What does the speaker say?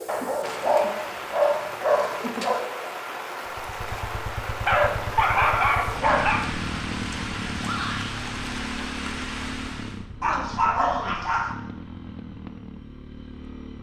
(no speech)